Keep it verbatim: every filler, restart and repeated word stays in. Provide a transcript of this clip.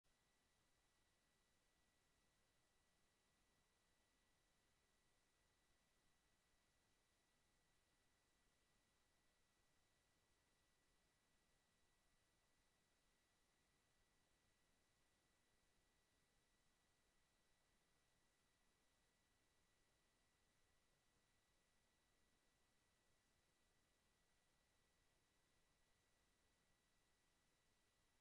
(no speech)